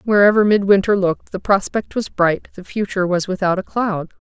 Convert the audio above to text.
Wherever Midwinter looked, the prospect was bright, the future was without a cloud.